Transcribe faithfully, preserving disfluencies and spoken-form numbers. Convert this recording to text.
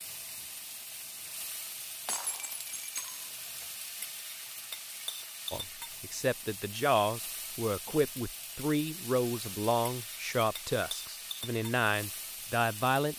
Except that the jaws were equipped with three rows of long, sharp tusks. Seven and nine die violent